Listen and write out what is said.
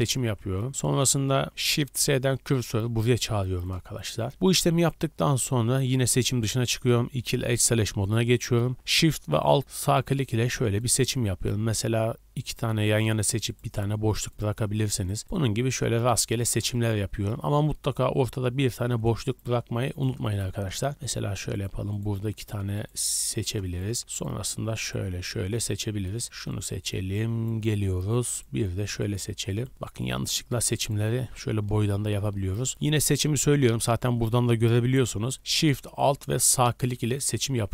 seçim yapıyorum. Sonrasında Shift S'den kürsörü buraya çağırıyorum arkadaşlar. Bu işlemi yaptıktan sonra yine seçim dışına çıkıyorum. İkili Edge Slash moduna geçiyorum. Shift ve Alt sağ klik ile şöyle bir seçim yapıyorum. Mesela 2 tane yan yana seçip bir tane boşluk bırakabilirsiniz. Bunun gibi şöyle rastgele seçimler yapıyorum. Ama mutlaka ortada bir tane boşluk bırakmayı unutmayın arkadaşlar. Mesela şöyle yapalım. Burada 2 tane seçebiliriz. Sonrasında şöyle seçebiliriz. Şunu seçelim. Geliyoruz. Bir de şöyle seçelim. Bakın yanlışlıkla seçimleri şöyle boydan da yapabiliyoruz. Yine seçimi söylüyorum. Zaten buradan da görebiliyorsunuz. Shift, Alt ve sağ klik ile seçim yapıyorum.